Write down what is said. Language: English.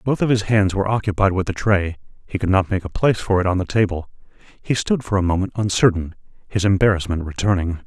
Both of his hands were occupied with the tray. He could not make a place for it on the table. He stood for a moment uncertain, his embarrassment returning.